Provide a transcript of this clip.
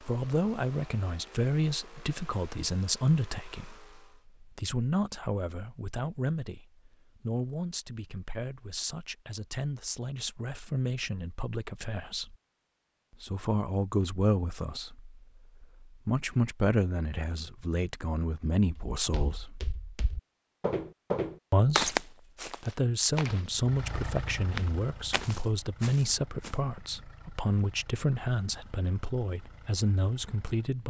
For although I recognized various difficulties in this undertaking, these were not, however, without remedy, nor once to be compared with such as attend the slightest reformation in public affairs. So far all goes well with us. Much, much better than it has of late gone with many poor souls. Was that there is seldom so much perfection in works composed of many separate parts, upon which different hands had been employed, as in those completed